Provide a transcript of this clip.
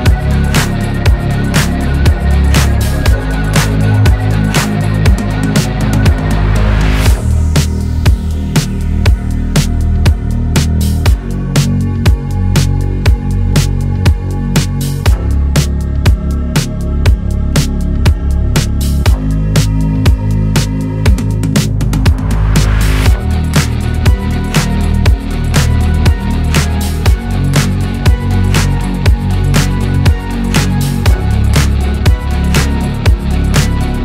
(no speech)